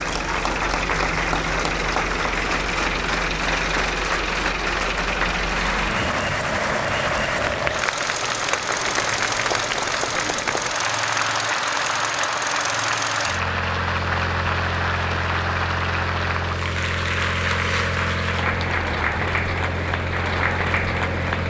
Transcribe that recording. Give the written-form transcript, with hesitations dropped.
(no speech)